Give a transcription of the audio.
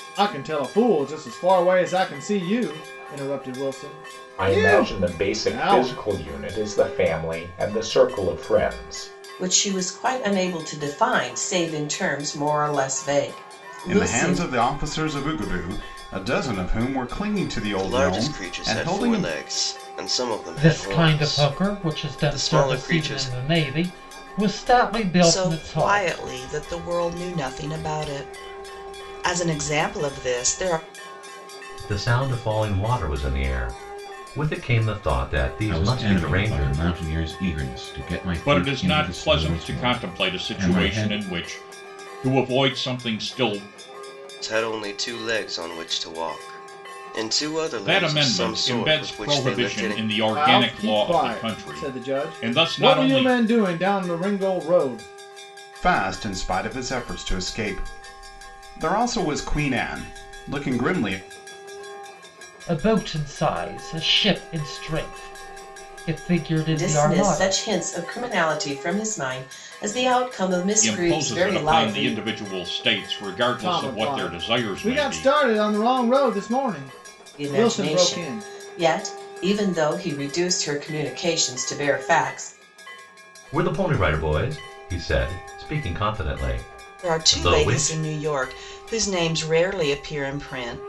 I can tell a fool just as far away as I can see you, interrupted Wilson. I imagine the basic physical unit is the family and the circle of friends. Which she was quite unable to define, save in terms more or less vague. In the hands of the officers of Oogaboo, a dozen of whom were clinging to the old gnome and holding 4 legs, and some of them had horns. This kind of hooker, which has done service even in the Navy, was stoutly built in its heart. So quietly that the world knew nothing about it. As an example of this, there are... The sound of falling water was in the air. With it came the thought that these must be the Rangers. Mountaineer's eagerness to get my feet. But it is not pleasant to contemplate a situation in which, to avoid something still... It had only 2 legs on which to walk, and 2 other legs of some sort. That amendment embeds prohibition in the organic law of the country, said the judge. And thus not only... What were you men doing down the Ringgold Road? Fast, in spite of his efforts to escape. There also was Queen Anne, looking grimly. A boat in size, a ship in strength. It figured in the Armada. Dismissed such hints of criminality from his mind as the outcome of Miss Greaves' very lively... the individual states, regardless of what their desires may be. We got started on the wrong road this morning. Wilson broke in. Yet, even though he reduced her communications to bare facts... We're the Pony Rider Boys, he said, speaking confidently. There are 2 ladies in New York whose names rarely appear in print.